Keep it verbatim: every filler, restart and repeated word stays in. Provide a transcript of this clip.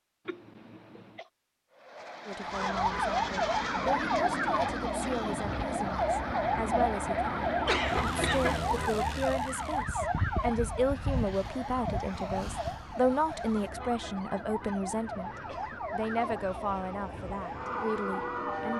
Beautiful in my example, though he does try to conceal his uneasiness as well as he can. Still, it will appear in his face, and his ill humor will peep out at intervals, though not in the expression of open resentment. They never go far enough for that, greedily, and